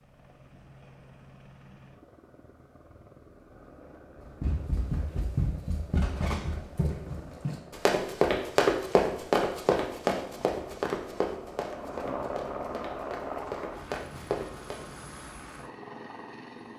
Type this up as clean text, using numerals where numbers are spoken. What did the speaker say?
(no speech)